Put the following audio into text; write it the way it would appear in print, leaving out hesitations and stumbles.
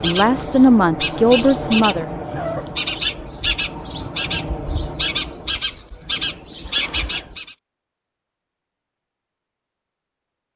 In less than a month, Gilbert's mother